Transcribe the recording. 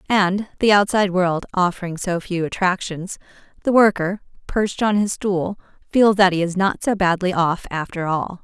And, the outside world offering so few attractions, the worker, perched on his stool, feels that he is not so badly off after all.